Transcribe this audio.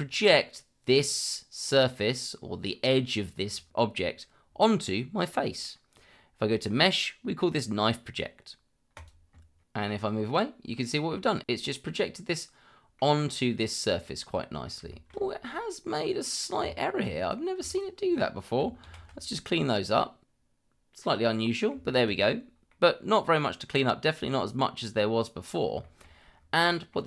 project this surface or the edge of this object onto my face. If I go to mesh, we call this knife project. And if I move away, you can see what we've done. It's just projected this onto this surface quite nicely. Oh, it has made a slight error here. I've never seen it do that before. Let's just clean those up. Slightly unusual, but there we go. But not very much to clean up, definitely not as much as there was before. And what